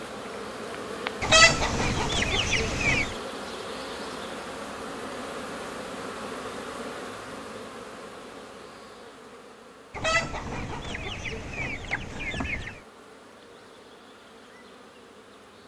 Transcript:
(no speech)